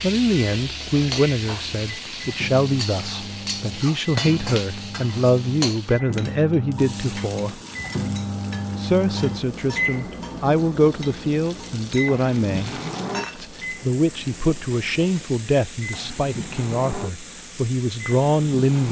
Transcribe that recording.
But in the end Queen Guinevere said, "It shall be thus, that he shall hate her, and love you better than ever he did before." "Sir," said Sir Tristram, "I will go to the field, and do what I may." The which he put to a shameful death in despite of King Arthur, for he was drawn limb